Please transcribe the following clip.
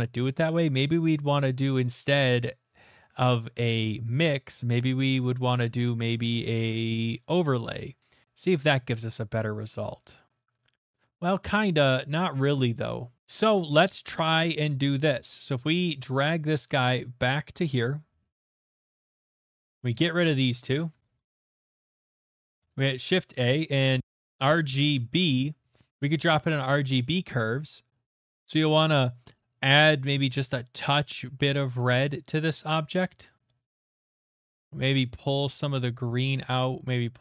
do it that way. Maybe we'd want to do, instead of a mix, maybe we would want to do a overlay. See if that gives us a better result. Well, kinda, not really though. So let's try and do this. So if we drag this guy back to here, we get rid of these two. We hit Shift A and RGB. We could drop it in RGB curves. So you'll want to add maybe just a touch bit of red to this object. Maybe pull some of the green out, maybe